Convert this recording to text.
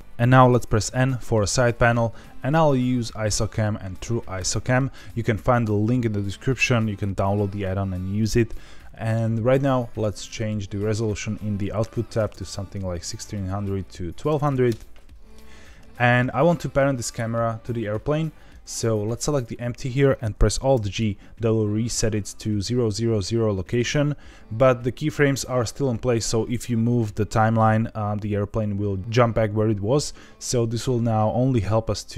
And now let's press N for a side panel, and I'll use ISOCAM and True ISOCAM. You can find the link in the description, you can download the add-on and use it. And right now let's change the resolution in the output tab to something like 1600 to 1200. And I want to parent this camera to the airplane, so let's select the empty here and press Alt-G. That will reset it to 000 location, but the keyframes are still in place, so if you move the timeline, the airplane will jump back where it was. So this will now only help us